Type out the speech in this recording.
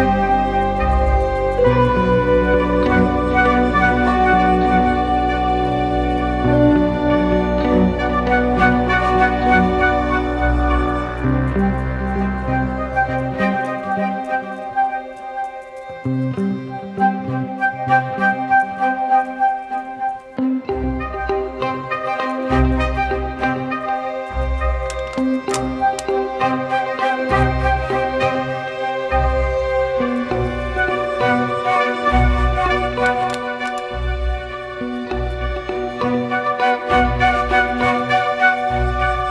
(no speech)